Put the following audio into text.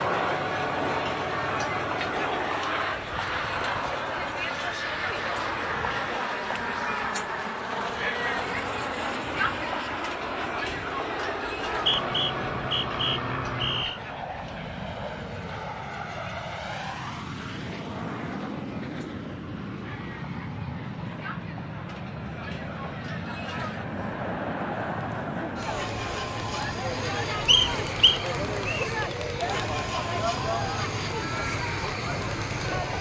(no speech)